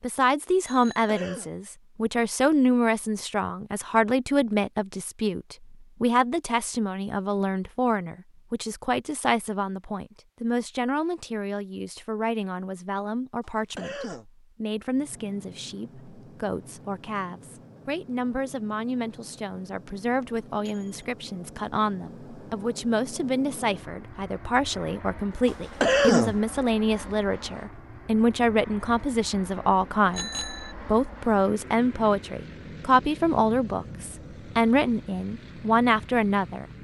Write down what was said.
Besides these home evidences, which are so numerous and strong as hardly to admit of dispute, we have the testimony of a learned foreigner, which is quite decisive on the point. The most general material used for writing on was vellum or parchment, made from the skins of sheep, goats, or calves. Great numbers of monumental stones are preserved with Ogham inscriptions cut on them, of which most have been deciphered, either partially or completely, tables of miscellaneous literature, in which are written compositions of all kinds, both prose and poetry, copied from older books, and written in, one after another,